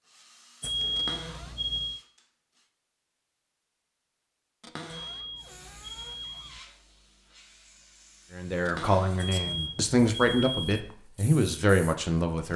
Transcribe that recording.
And they're calling her name. This thing's brightened up a bit. And he was very much in love with her.